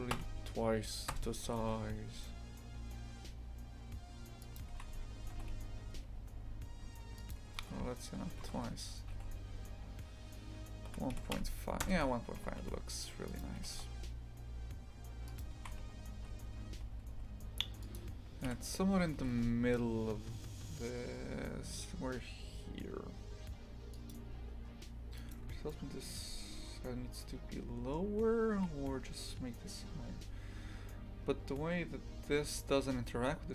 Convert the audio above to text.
Twice the size. Well, let's not twice. 1.5. Yeah, 1.5 looks really nice. And it's somewhere in the middle of this. We're here. Salesman, this needs to be lower, or just make this higher. But the way that this doesn't interact with